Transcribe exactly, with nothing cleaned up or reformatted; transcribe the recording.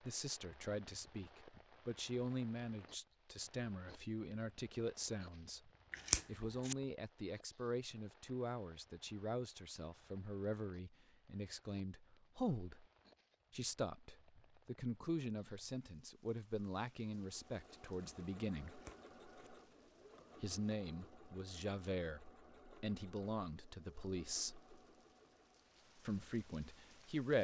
His sister tried to speak, but she only managed to stammer a few inarticulate sounds. It was only at the expiration of two hours that she roused herself from her reverie and exclaimed, "Hold!" She stopped. The conclusion of her sentence would have been lacking in respect towards the beginning. His name was Javert, and he belonged to the police. From Frequent, he read